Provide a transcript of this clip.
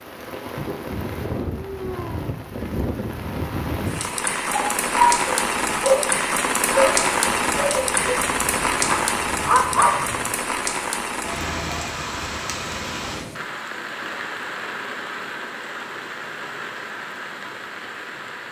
(no speech)